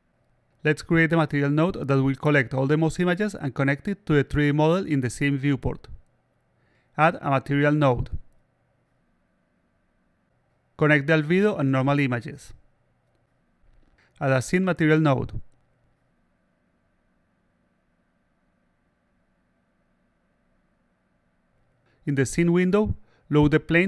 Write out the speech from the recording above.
Let's create a material node that will collect all the MOS images and connect it to the 3D model in the same viewport. Add a material node. Connect the albedo and normal images. Add a scene material node. In the scene window, load the plane